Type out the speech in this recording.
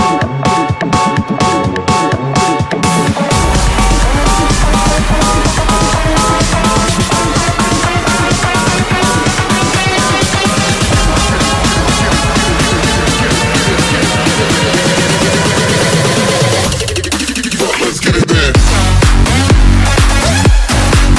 (no speech)